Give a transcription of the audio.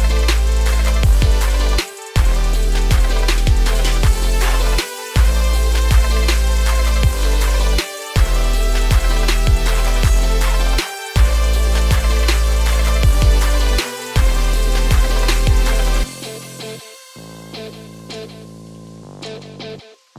(no speech)